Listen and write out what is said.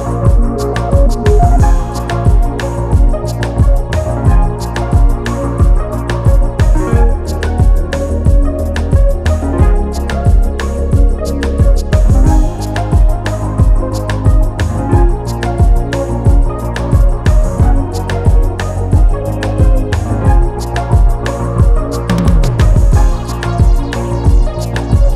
(no speech)